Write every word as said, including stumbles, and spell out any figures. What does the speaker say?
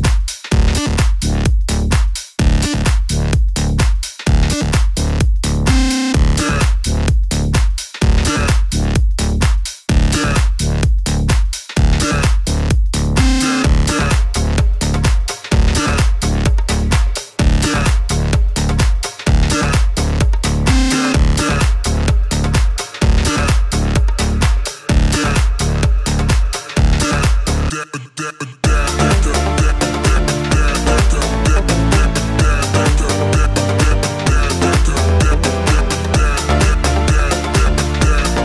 (no speech)